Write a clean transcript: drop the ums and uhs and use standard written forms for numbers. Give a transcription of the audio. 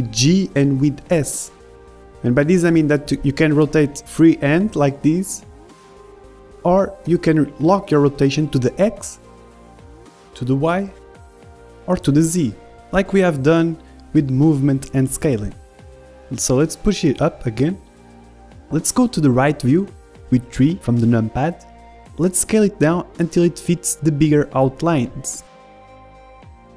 G and with S. And by this I mean that you can rotate freehand like this, or you can lock your rotation to the X, to the Y, or to the Z, like we have done with movement and scaling. So let's push it up again. Let's go to the right view with 3 from the numpad. Let's scale it down until it fits the bigger outlines.